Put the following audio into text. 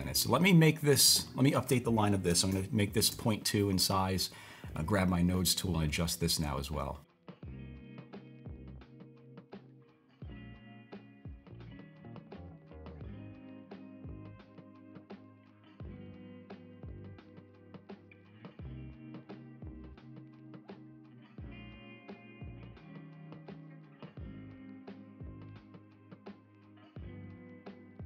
So let me update the line of this. I'm going to make this 0.2 in size. I'll grab my nodes tool and adjust this now as well.